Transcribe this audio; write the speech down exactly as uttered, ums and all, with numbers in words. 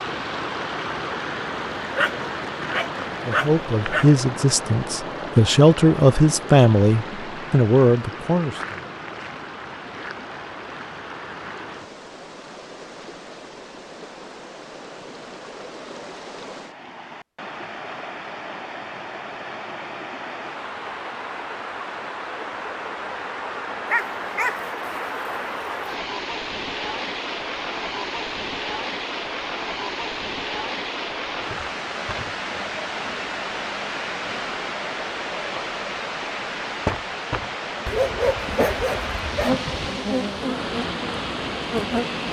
The hope of his existence, the shelter of his family, in a word, the cornerstone.